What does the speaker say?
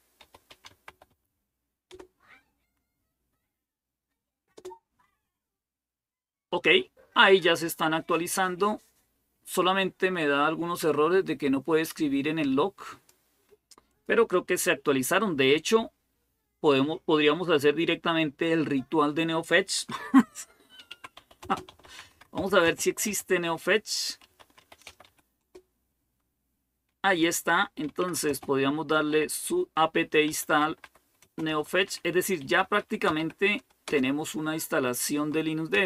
Ok, ahí ya se están actualizando. Solamente me da algunos errores de que no puede escribir en el log. Pero creo que se actualizaron. De hecho, podríamos hacer directamente el ritual de NeoFetch. Vamos a ver si existe NeoFetch. Ahí está. Entonces podríamos darle su apt install NeoFetch. Es decir, ya prácticamente tenemos una instalación de Linux de